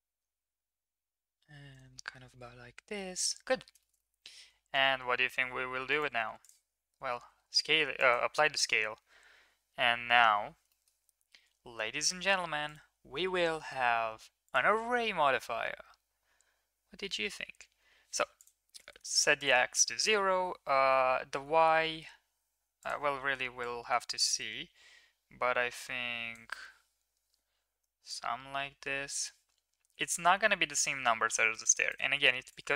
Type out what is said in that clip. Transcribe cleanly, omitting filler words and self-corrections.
And kind of about like this. Good. And what do you think we will do it now? Well, scale, apply the scale. And now, ladies and gentlemen, we will have an array modifier. What did you think? So, set the x to 0, the y, well, really we'll have to see, but I think something like this. It's not going to be the same numbers as the stair, and again, it's because